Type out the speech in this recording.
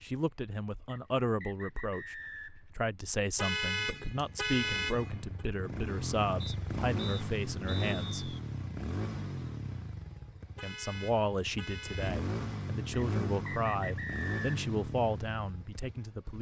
She looked at him with unutterable reproach, tried to say something, but could not speak and broke into bitter, bitter sobs, hiding her face in her hands against some wall as she did today. And the children will cry, and then she will fall down and be taken to the police.